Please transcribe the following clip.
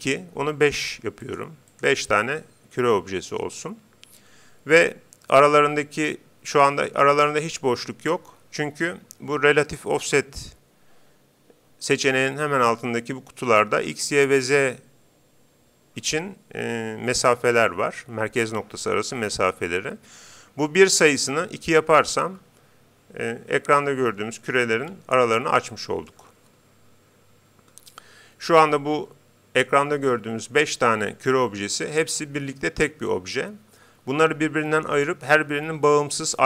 ki onu 5 yapıyorum. 5 tane küre objesi olsun. Ve aralarındaki şu anda aralarında hiç boşluk yok. Çünkü bu relatif offset seçeneğinin hemen altındaki bu kutularda X, Y ve Z için mesafeler var. Merkez noktası arası mesafeleri. Bu bir sayısını 2 yaparsam ekranda gördüğümüz kürelerin aralarını açmış olduk. Şu anda bu ekranda gördüğümüz 5 tane küre objesi hepsi birlikte tek bir obje. Bunları birbirinden ayırıp her birinin bağımsız